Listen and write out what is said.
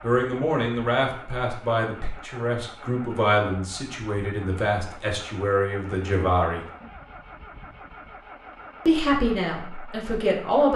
During the morning, the raft passed by the picturesque group of islands situated in the vast estuary of the Javari. Be happy now, and forget all about